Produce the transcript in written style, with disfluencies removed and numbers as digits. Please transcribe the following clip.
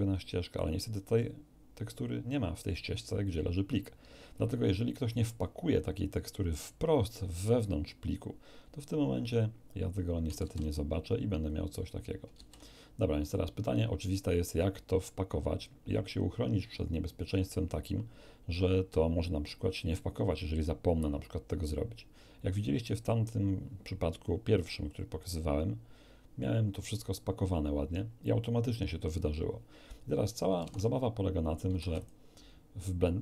ścieżka, ale niestety tej tekstury nie ma w tej ścieżce, gdzie leży plik. Dlatego jeżeli ktoś nie wpakuje takiej tekstury wprost wewnątrz pliku, to w tym momencie ja tego niestety nie zobaczę i będę miał coś takiego. Dobra, więc teraz pytanie oczywiste jest, jak to wpakować, jak się uchronić przed niebezpieczeństwem takim, że to może na przykład się nie wpakować, jeżeli zapomnę na przykład tego zrobić. Jak widzieliście w tamtym przypadku pierwszym, który pokazywałem, miałem to wszystko spakowane ładnie i automatycznie się to wydarzyło. I teraz cała zabawa polega na tym, że w